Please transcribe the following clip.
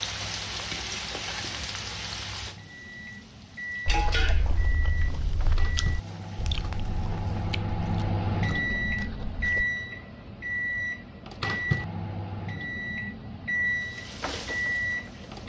(no speech)